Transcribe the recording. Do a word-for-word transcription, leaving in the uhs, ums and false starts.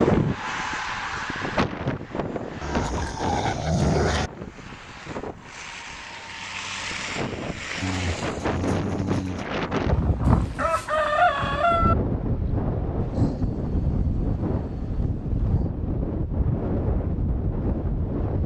(no speech)